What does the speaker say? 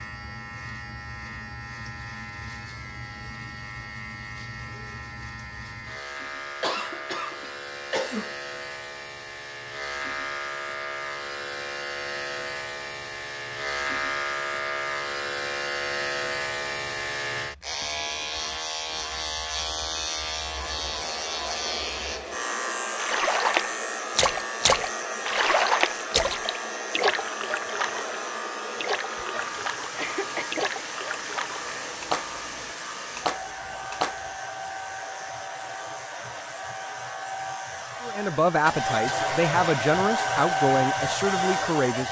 And above appetites, they have a generous, outgoing, assertively courageous,